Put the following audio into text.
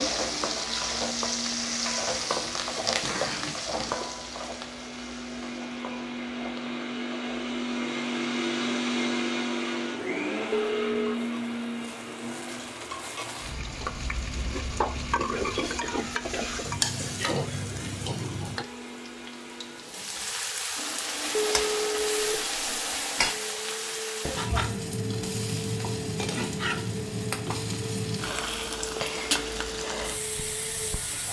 (no speech)